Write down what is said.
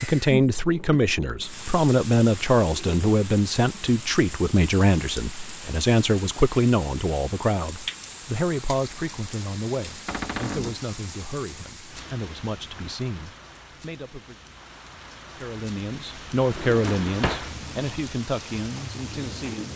contained 3 commissioners, prominent men of Charleston who had been sent to treat with Major Anderson, and his answer was quickly known to all the crowd. Harry paused frequently on the way, as there was nothing to hurry him, and there was much to be seen. Made up of Carolinians, North Carolinians, and a few Kentuckians and Tennesseans.